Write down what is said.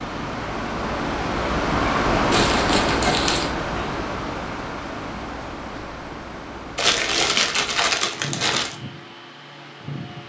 (no speech)